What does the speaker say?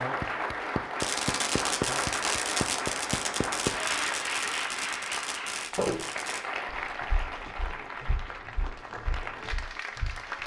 (no speech)